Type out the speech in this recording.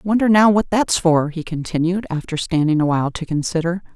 Wonder now what that's for, he continued, after standing a while to consider.